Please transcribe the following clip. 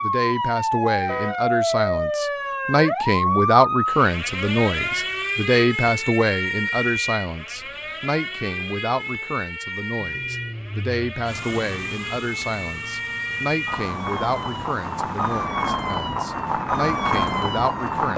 The day passed away in utter silence. Night came without recurrence of the noise. The day passed away in utter silence. Night came without recurrence of the noise. The day passed away in utter silence. Night came without recurrence of the noise. Night came without recurrence.